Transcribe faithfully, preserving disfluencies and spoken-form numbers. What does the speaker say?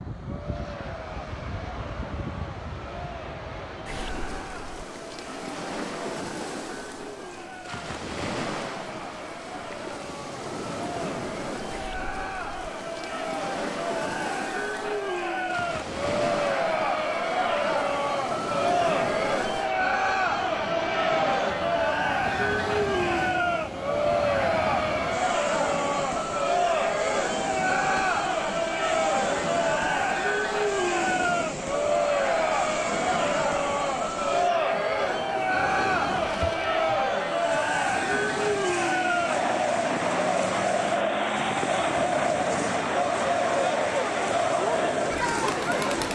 (no speech)